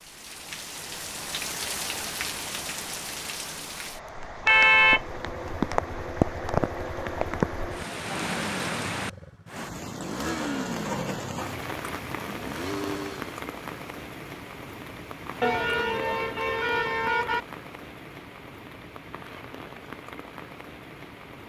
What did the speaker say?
(no speech)